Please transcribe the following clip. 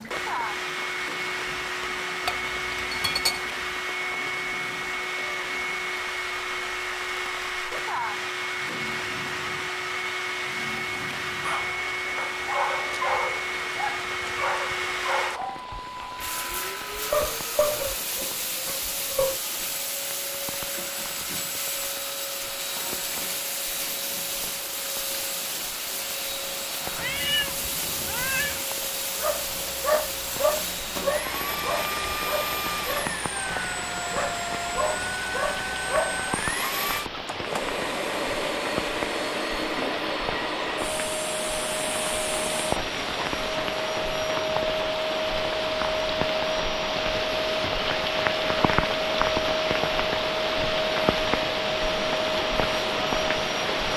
(no speech)